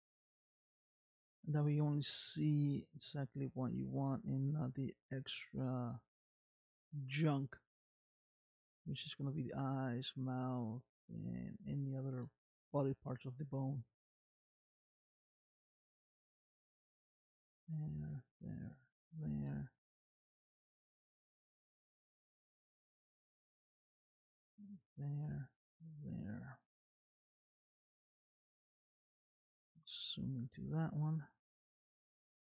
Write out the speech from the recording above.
That way you only see exactly what you want and not the extra junk, which is going to be the eyes, mouth, and any other body parts of the bone. There. Zoom into that one.